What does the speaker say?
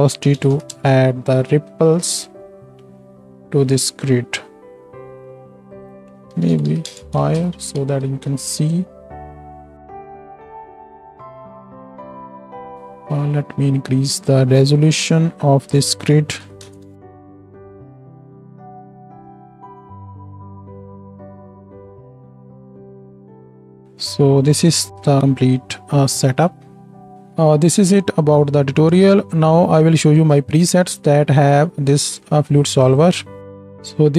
velocity to add the ripples to this grid, maybe higher so that you can see. Let me increase the resolution of this grid. So this is the complete setup. This is it about the tutorial. Now I will show you my presets that have this fluid solver. So